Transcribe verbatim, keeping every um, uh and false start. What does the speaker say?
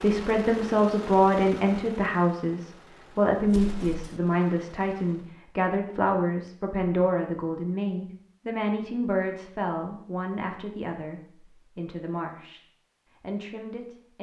They spread themselves abroad and entered the houses, while Epimetheus, the mindless Titan, gathered flowers for Pandora, the golden maid. The man-eating birds fell, one after the other, into the marsh, and trimmed it